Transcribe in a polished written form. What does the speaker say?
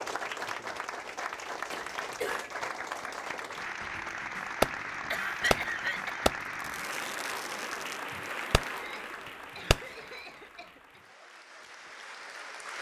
(no speech)